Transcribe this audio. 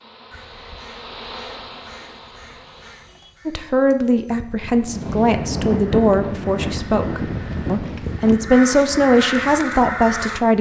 She turned a hurriedly apprehensive glance toward the door before she spoke. "And it's been so snowy she hasn't thought best to try to